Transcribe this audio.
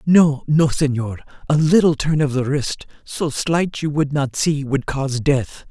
No, no, senor. A little turn of the wrist, so slight you would not see, would cause death.